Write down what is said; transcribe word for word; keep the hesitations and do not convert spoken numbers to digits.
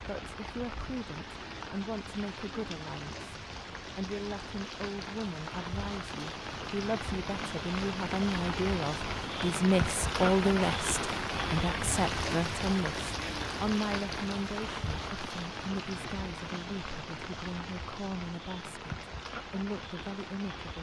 But if you are prudent and want to make a good alliance, and will let an old woman advise you, who loves you better than you have any idea of, dismiss all the rest and accept Vertumnus on my recommendation, often in the disguise of a weeper that will bring her corn in a basket and look the very image of a